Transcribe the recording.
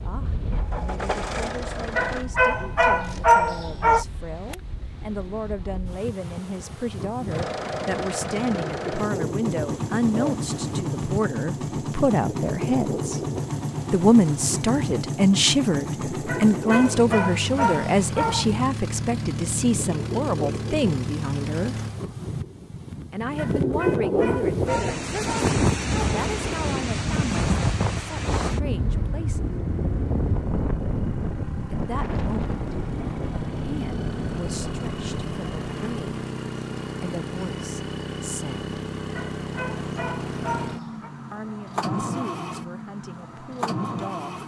Ah, maybe the traitor's red face didn't turn the color of Miss Frill, and the Lord of Dunlaven and his pretty daughter, that were standing at the parlor window, unknownst to the porter, put out their heads. The woman started and shivered, and glanced over her shoulder as if she half expected to see some horrible thing behind her. And I have been wandering hither and thither. That is how I have found myself in such strange places. At that moment, a hand was stretched from the grave, and a voice said, "Army of Monsoons were hunting a poor dog